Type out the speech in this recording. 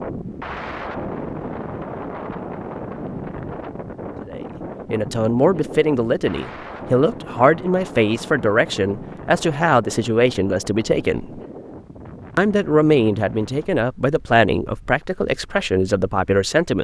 Today, in a tone more befitting the litany, he looked hard in my face for direction as to how the situation was to be taken. The time that remained had been taken up by the planning of practical expressions of the popular sentiment.